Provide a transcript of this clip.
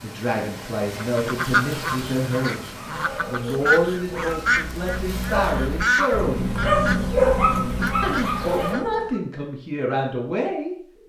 The dragonflies melted to mist with their herd. The Lord in ocean left his barrel and furrowed. And for nothing come here and away.